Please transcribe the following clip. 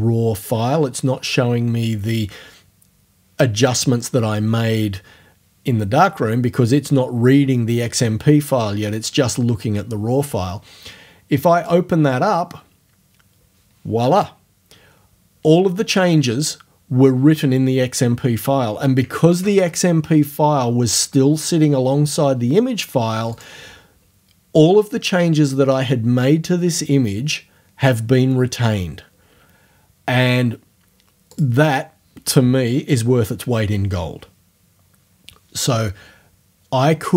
raw file. It's not showing me the adjustments that I made in the darkroom because it's not reading the XMP file yet. It's just looking at the raw file. If I open that up, voila, all of the changes were written in the XMP file. And because the XMP file was still sitting alongside the image file, all of the changes that I had made to this image have been retained. And that, to me, is worth its weight in gold. So I could